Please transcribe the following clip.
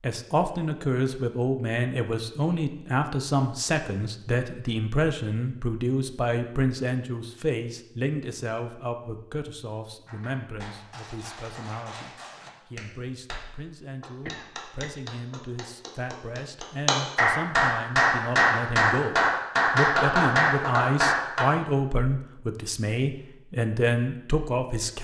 As often occurs with Old Man, it was only after some seconds that the impression produced by Prince Andrew's face linked itself up with Kutuzov's remembrance of his personality. He embraced Prince Andrew, pressing him to his fat breast, and for some time did not let him go. Looked at him with eyes wide open with dismay, and then took off his cap.